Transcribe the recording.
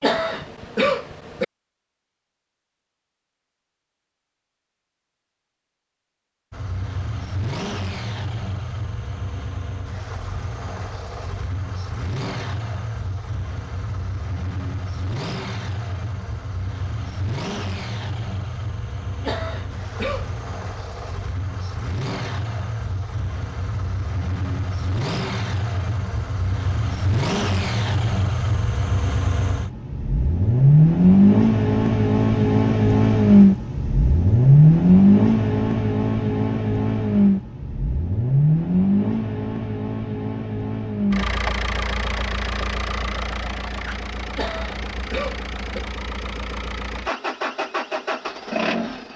(no speech)